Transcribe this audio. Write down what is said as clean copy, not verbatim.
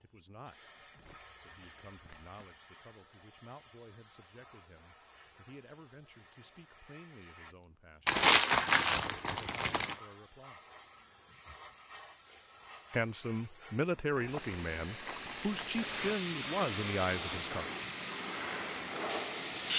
It was not that he had come to acknowledge the trouble to which Mountjoy had subjected him, that he had ever ventured to speak plainly of his own passion for a reply. Handsome, military-looking man, whose chief sin it was in the eyes of his cousin.